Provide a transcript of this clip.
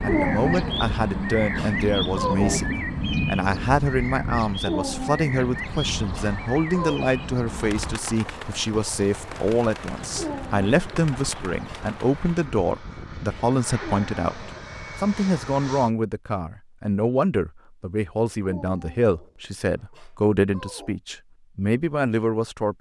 At the moment I had it turned and there was Macy. And I had her in my arms and was flooding her with questions and holding the light to her face to see if she was safe all at once. I left them whispering and opened the door that Hollins had pointed out. Something has gone wrong with the car, and no wonder the way Halsey went down the hill, she said, goaded into speech. Maybe my liver was torpid.